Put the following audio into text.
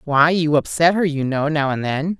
Why, you upset her, you know, now and then.